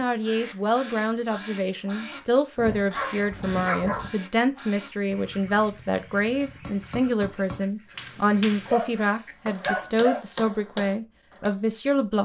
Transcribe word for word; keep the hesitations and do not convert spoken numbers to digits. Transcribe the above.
Thénardier's well-grounded observation still further obscured for Marius the dense mystery which enveloped that grave and singular person on whom Courfeyrac had bestowed the sobriquet of Monsieur Leblanc.